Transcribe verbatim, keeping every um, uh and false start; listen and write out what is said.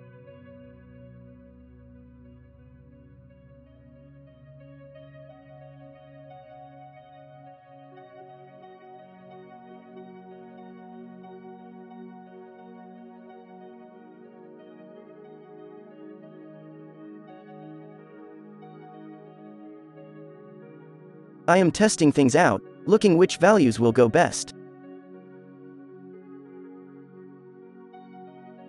I am testing things out, looking which values will go best.